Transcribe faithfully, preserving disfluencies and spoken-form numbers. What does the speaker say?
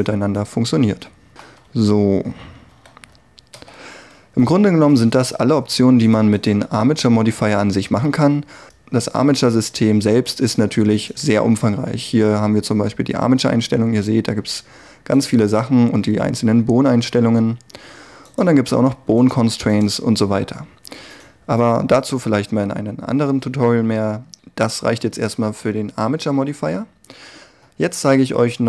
miteinander funktioniert. So. Im Grunde genommen sind das alle Optionen, die man mit den Armature Modifier an sich machen kann. Das Armature-System selbst ist natürlich sehr umfangreich. Hier haben wir zum Beispiel die Armature-Einstellungen. Ihr seht, da gibt es ganz viele Sachen und die einzelnen Bone-Einstellungen. Und dann gibt es auch noch Bone-Constraints und so weiter. Aber dazu vielleicht mal in einem anderen Tutorial mehr. Das reicht jetzt erstmal für den Armature Modifier. Jetzt zeige ich euch noch